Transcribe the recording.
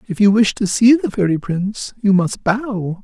If you wish to see the fairy prince, you must bow.